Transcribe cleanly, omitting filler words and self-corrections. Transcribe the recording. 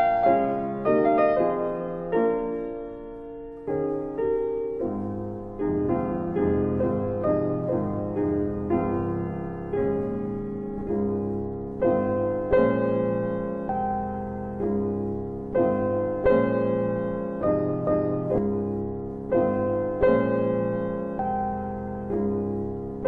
(no speech)